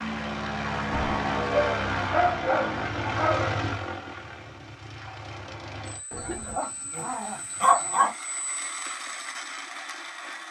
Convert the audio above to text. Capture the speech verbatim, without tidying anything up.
(no speech)